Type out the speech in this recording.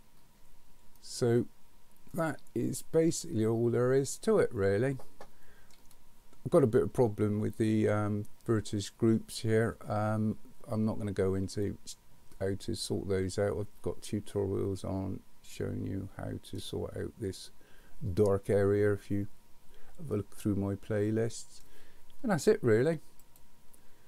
So that is basically all there is to it, really. I've got a bit of problem with the vertex groups here. I'm not going to go into how to sort those out. I've got tutorials on showing you how to sort out this dark area if you have a look through my playlists. And that's it, really.